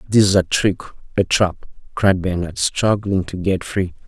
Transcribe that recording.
This is a trick, a trap, cried Bernard, struggling to get free.